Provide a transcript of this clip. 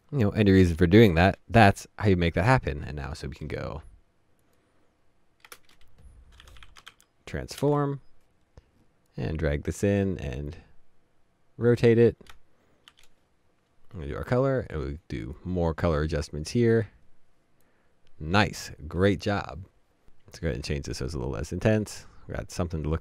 any reason for doing that, that's how you make that happen. And now, so we can go transform and drag this in and rotate it. I'm going to do our color, and we'll do more color adjustments here. Nice. Great job. Let's go ahead and change this so it's a little less intense. We got something to look